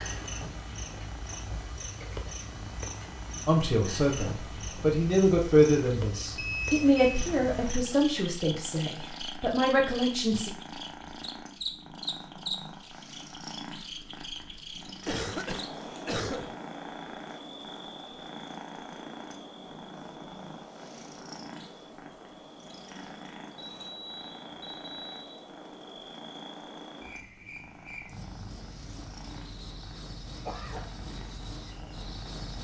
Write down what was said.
armchair or sofa, but he never got further than this. It may appear a presumptuous thing to say, but my recollections...